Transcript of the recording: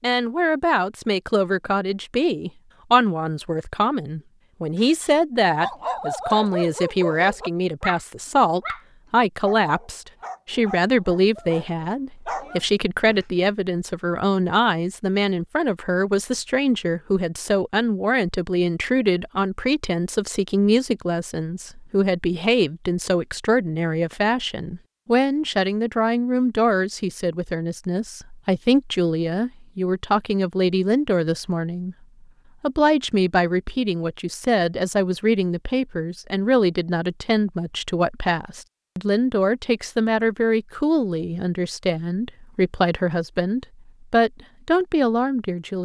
And whereabouts may Clover Cottage be? On Wandsworth Common. When he said that, as calmly as if he were asking me to pass the salt, I collapsed. She rather believed they had. If she could credit the evidence of her own eyes, the man in front of her was the stranger who had so unwarrantably intruded on pretense of seeking music lessons, who had behaved in so extraordinary a fashion. When, shutting the drawing-room doors, he said with earnestness, "I think, Julia, you were talking of Lady Lindore this morning. Oblige me by repeating what you said, as I was reading the papers, and really did not attend much to what passed." "Lindore takes the matter very coolly, understand," replied her husband. "But don't be alarmed, dear Julia.